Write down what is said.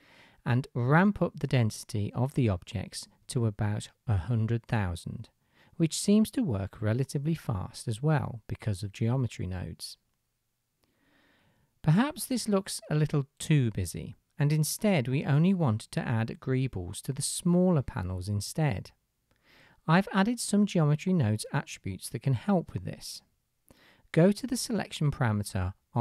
and ramp up the density of the objects to about 100,000, which seems to work relatively fast as well because of geometry nodes. Perhaps this looks a little too busy, and instead we only want to add greebles to the smaller panels instead. I've added some geometry nodes attributes that can help with this. Go to the selection parameter